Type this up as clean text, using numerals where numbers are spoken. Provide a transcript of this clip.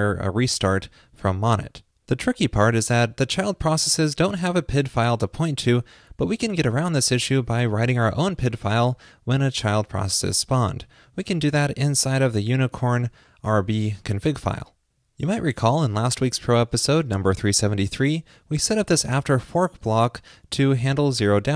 a restart from Monet. The tricky part is that the child processes don't have a PID file to point to, but we can get around this issue by writing our own PID file when a child process is spawned. We can do that inside of the Unicorn RB config file. You might recall in last week's Pro episode, number 373, we set up this after fork block to handle zero